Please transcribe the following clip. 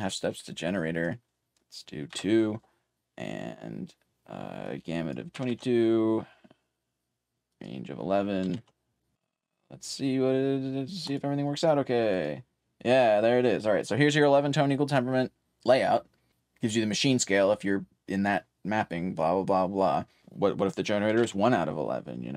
half steps to generator. Let's do 2 and gamut of 22, range of 11. Let's see what it is, see if everything works out okay. Yeah, there it is. All right, so here's your 11-tone equal temperament layout. Gives you the machine scale if you're in that mapping, blah, blah, blah, blah. What if the generator is 1 out of 11, you know?